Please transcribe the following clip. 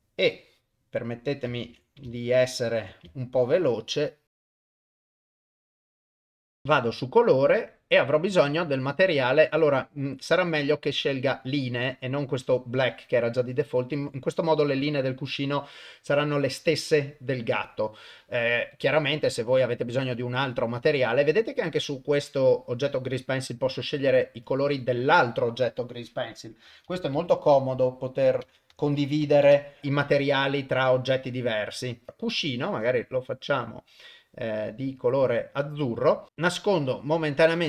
e permettetemi di essere un po' veloce, vado su colore e avrò bisogno del materiale. Allora sarà meglio che scelga linee e non questo black che era già di default. In questo modo le linee del cuscino saranno le stesse del gatto. Chiaramente se voi avete bisogno di un altro materiale, vedete che anche su questo oggetto Grease Pencil posso scegliere i colori dell'altro oggetto Grease Pencil. Questo è molto comodo, poter condividere i materiali tra oggetti diversi. Cuscino magari lo facciamo di colore azzurro, nascondo momentaneamente